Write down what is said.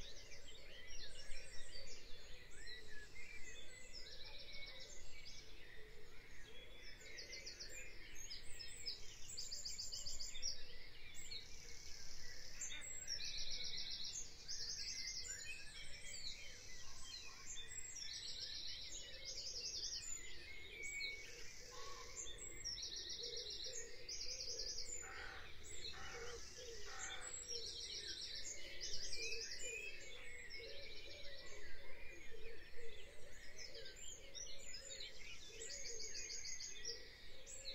(no speech)